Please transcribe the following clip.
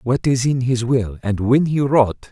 what is in his will, and when he wrought,